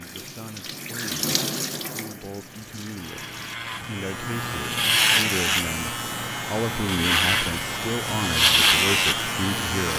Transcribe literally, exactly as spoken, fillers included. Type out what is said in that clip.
The sun is flaming, bold intermediate. In their cases, leaders men, all of whom the inhabitants still honor with the worship due to heroes.